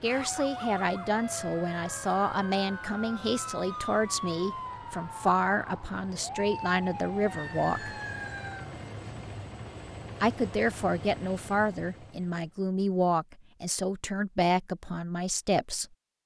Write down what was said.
Scarcely had I done so when I saw a man coming hastily towards me from far upon the straight line of the river walk. I could therefore get no farther in my gloomy walk, and so turned back upon my steps.